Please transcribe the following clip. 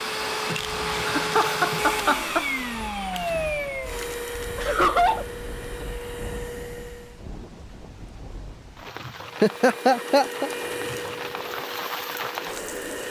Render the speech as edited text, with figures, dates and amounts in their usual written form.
(no speech)